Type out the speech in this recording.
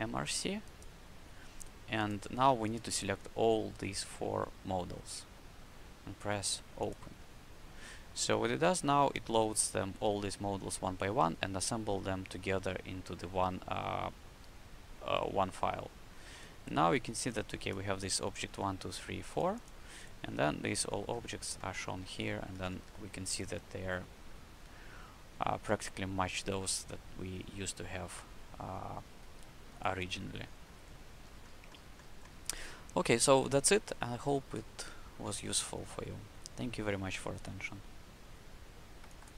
MRC, and now we need to select all these 4 models and press open. So what it does now, it loads them, all these models, one by one, and assemble them together into the one file. Now you can see that, okay, we have this object 1, 2, 3, 4, and then these all objects are shown here, and then we can see that they are practically match those that we used to have originally. Okay, so that's it. I hope it was useful for you. Thank you very much for attention.